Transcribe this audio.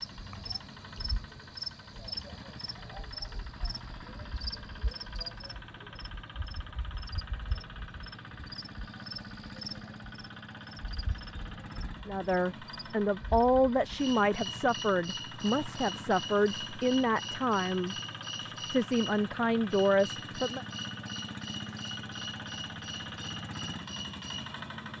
Another, and of all that she might have suffered, must have suffered in that time. To seem unkind, Doris, but